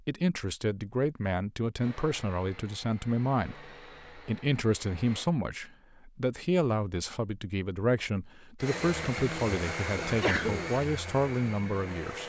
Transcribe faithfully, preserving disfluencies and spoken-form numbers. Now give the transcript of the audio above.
It interested the great man to attend personally to the San Tome mine. It interested him so much that he allowed this hobby to give a direction to the first complete holiday he had taken for quite a startling number of years.